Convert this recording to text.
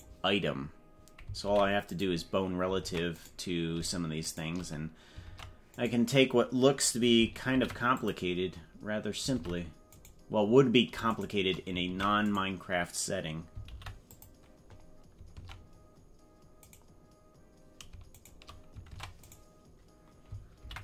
item. So all I have to do is bone relative to some of these things, and I can take what looks to be kind of complicated rather simply. Well, would be complicated in a non-Minecraft setting.